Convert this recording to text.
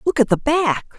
Look at the back.